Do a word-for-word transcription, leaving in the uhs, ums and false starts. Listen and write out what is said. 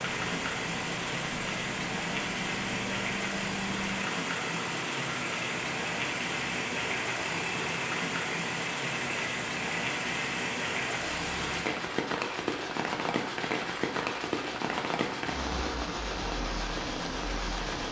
(no speech)